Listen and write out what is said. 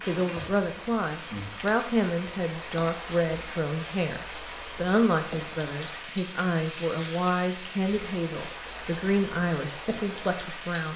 his older brother Clive, Ralph Hammond had dark red curling hair, but unlike his brothers his eyes were a wide, candid hazel, the green iris thickly flecked with brown.